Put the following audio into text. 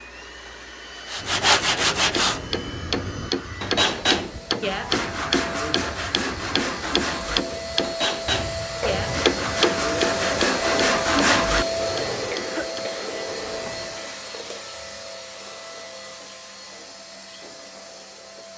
Yeah.